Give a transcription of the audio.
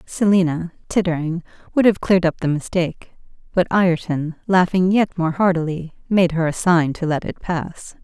Selina, tittering, would have cleared up the mistake, but Ireton, laughing yet more heartily, made her a sign to let it pass.